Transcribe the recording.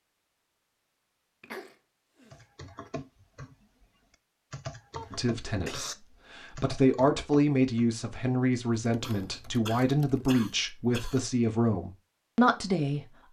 Tenets. But they artfully made use of Henry's resentment to widen the breach with the See of Rome. Not today.